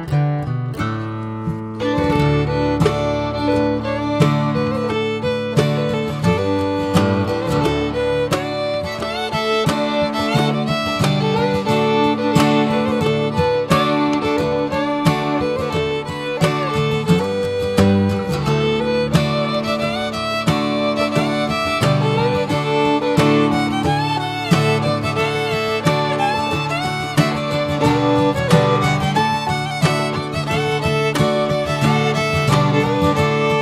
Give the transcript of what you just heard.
(no speech)